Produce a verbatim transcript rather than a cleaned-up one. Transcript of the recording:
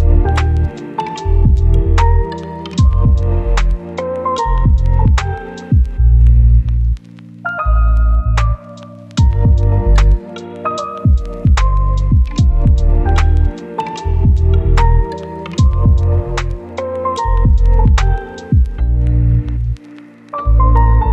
(no speech)